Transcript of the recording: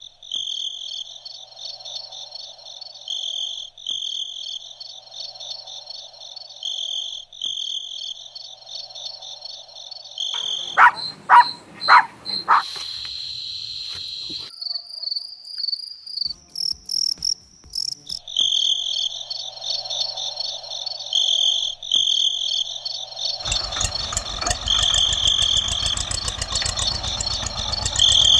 (no speech)